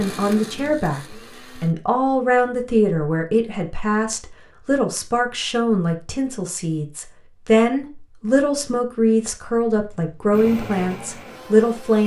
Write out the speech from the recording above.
on the chair back, and all round the theater where it had passed, little sparks shone like tinsel seeds. Then little smoke wreaths curled up like growing plants, little flames